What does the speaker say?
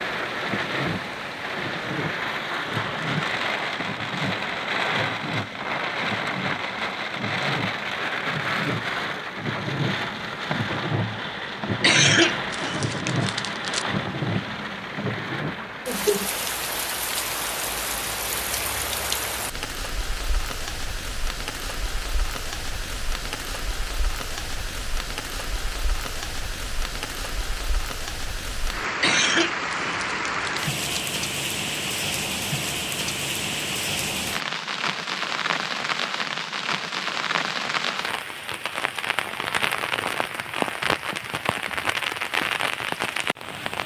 (no speech)